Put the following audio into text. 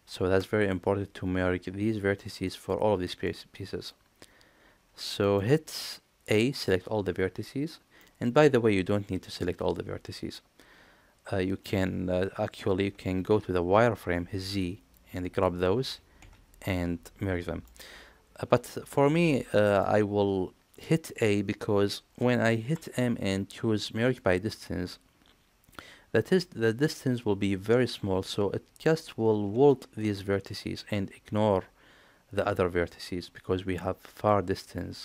So that's very important to mark these vertices for all of these pieces. So hit A, select all the vertices. And by the way, you don't need to select all the vertices. You can go to the wireframe Z and grab those and merge them. But for me, I will hit A, because when I hit M and choose merge by distance, the distance will be very small, so it just will vault these vertices and ignore the other vertices, because we have far distance